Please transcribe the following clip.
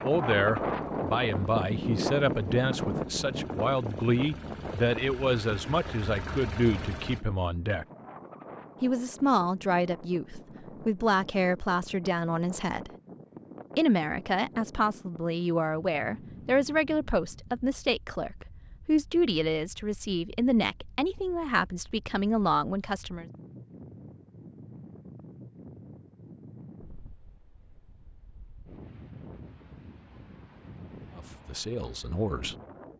there, by and by, he set up a dance with such wild glee that it was as much as I could do to keep him on deck. He was a small, dried-up youth, with black hair plastered down on his head. In America, as possibly you are aware, there is a regular post of mistake clerk, whose duty it is to receive in the neck anything that happens to be coming along when customers... the sails and oars.